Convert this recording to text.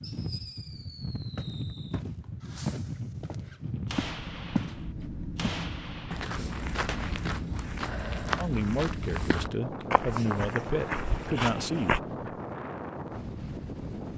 Only Mark Dergusta of Numa the Fit could not see.